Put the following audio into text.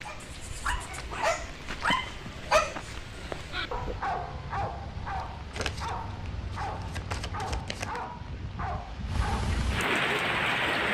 (no speech)